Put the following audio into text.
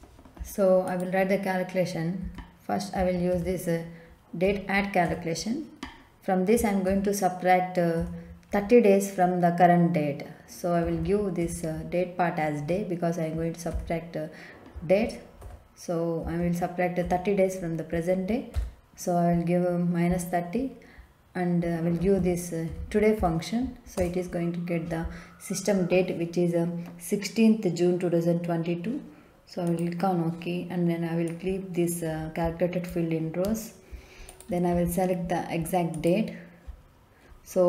So I will write the calculation. First I will use this date add calculation. From this I am going to subtract 30 days from the current date. So I will give this date part as day because I am going to subtract date. So I will subtract 30 days from the present day. So I will give minus 30 and I will give this today function. So it is going to get the system date, which is 16th June 2022. So I will click on OK, and then I will keep this calculated field in rows. Then I will select the exact date. So